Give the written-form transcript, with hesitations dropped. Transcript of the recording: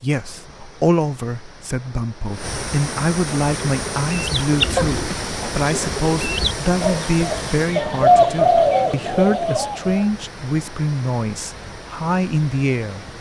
"Yes, all over," said Bumpo, "and I would like my eyes blue too, but I suppose that would be very hard to do." They heard a strange whispering noise high in the air.